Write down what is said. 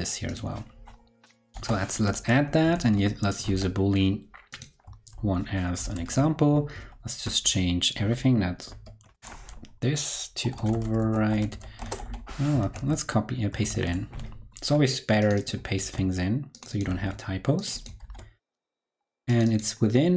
this here as well. So let's add that, and let's use a Boolean one as an example. Let's just change everything. That's this to override. Oh, let's copy and paste it in. It's always better to paste things in so you don't have typos. And it's within